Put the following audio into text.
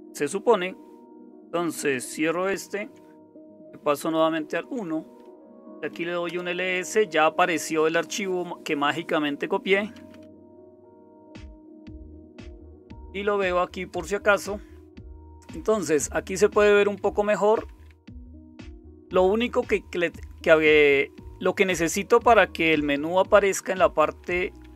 se supone. Entonces cierro este, paso nuevamente al 1, y aquí le doy un ls, ya apareció el archivo que mágicamente copié. Y lo veo aquí por si acaso. Entonces aquí se puede ver un poco mejor. Lo único lo que necesito para que el menú aparezca en la parte